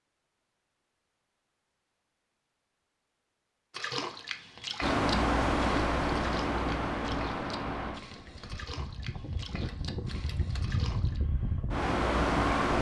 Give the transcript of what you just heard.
(no speech)